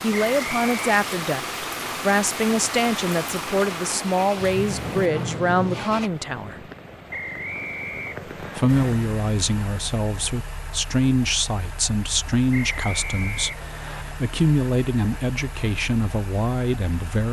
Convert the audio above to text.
He lay upon its afterdeck, grasping a stanchion that supported the small raised bridge round the conning tower. Familiarizing ourselves with strange sights and strange customs, accumulating an education of a wide and very